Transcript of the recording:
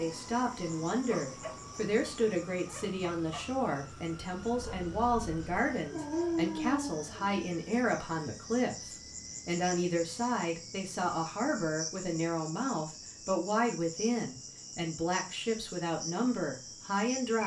They stopped and wondered, for there stood a great city on the shore, and temples and walls and gardens, and castles high in air upon the cliffs. And on either side they saw a harbor with a narrow mouth, but wide within, and black ships without number, high and dry.